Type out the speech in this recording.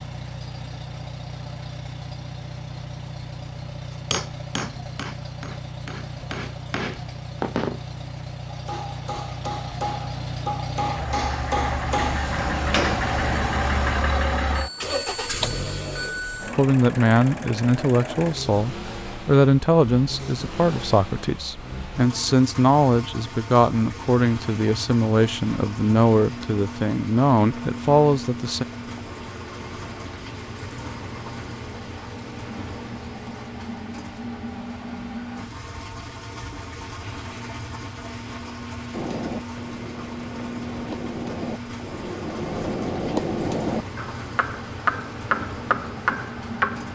Holding that man is an intellectual soul, or that intelligence is a part of Socrates. And since knowledge is begotten according to the assimilation of the knower to the thing known, it follows that the same